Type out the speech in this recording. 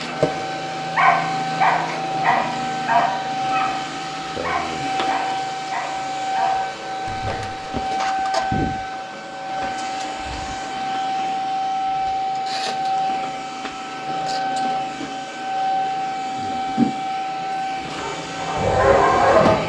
(no speech)